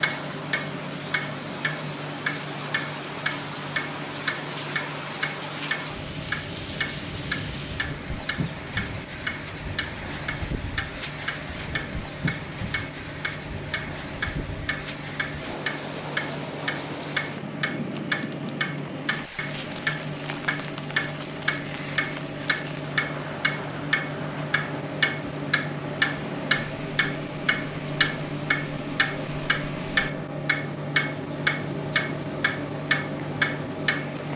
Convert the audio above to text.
(no speech)